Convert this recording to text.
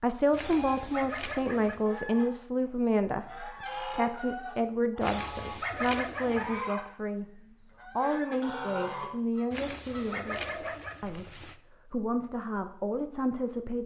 I sailed from Baltimore for St. Michael's in the sloop Amanda, Captain Edward Dodson. Now the slaves was left free. All remain slaves, from the youngest to the oldest. Who wants to have all its anticipated